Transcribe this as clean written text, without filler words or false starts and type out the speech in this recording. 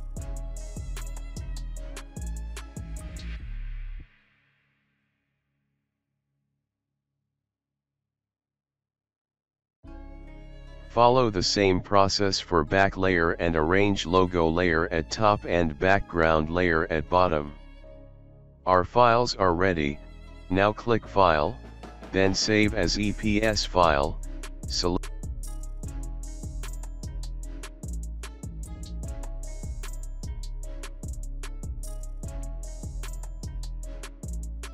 Follow the same process for back layer and arrange logo layer at top and background layer at bottom. Our files are ready. Now click File, then Save as EPS file, select